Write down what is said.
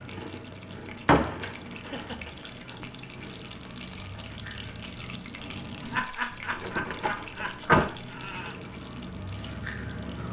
(no speech)